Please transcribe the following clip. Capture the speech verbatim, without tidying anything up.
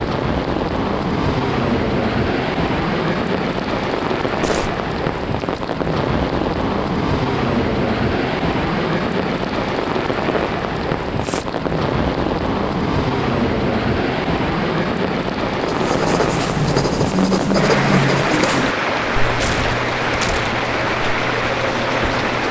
(no speech)